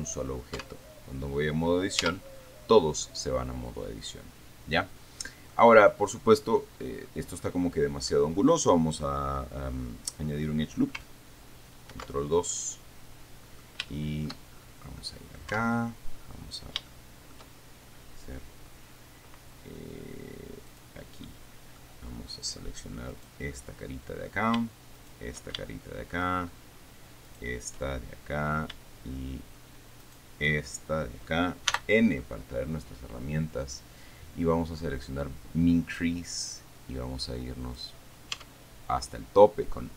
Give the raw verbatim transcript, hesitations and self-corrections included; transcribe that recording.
un solo objeto. Cuando voy a modo edición, todos se van a modo edición, ¿ya? Ahora, por supuesto, eh, esto está como que demasiado anguloso. Vamos a um, añadir un edge loop. Control dos. Y vamos a ir acá. Vamos a hacer eh, aquí. Vamos a seleccionar esta carita de acá. Esta carita de acá. Esta de acá. Y esta de acá. N para traer nuestras herramientas. Y vamos a seleccionar Min Crease y vamos a irnos hasta el tope con